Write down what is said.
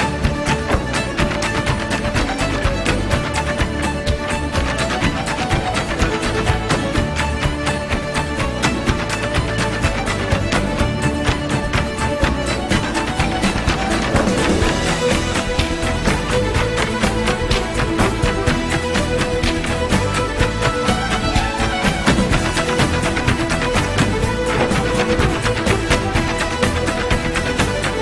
(no speech)